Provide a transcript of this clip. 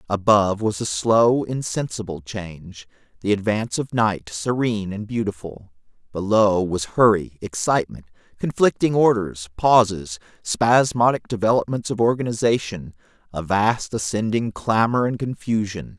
Above was a slow, insensible change, the advance of night, serene and beautiful. Below was hurry, excitement, conflicting orders, pauses, spasmodic developments of organization, a vast ascending clamor and confusion.